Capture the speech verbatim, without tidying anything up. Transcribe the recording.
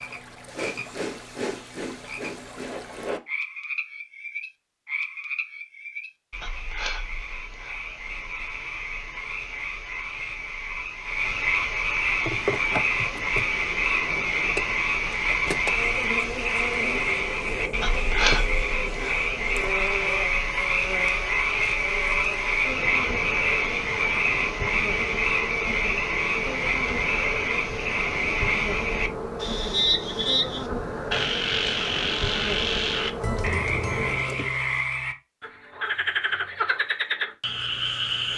(no speech)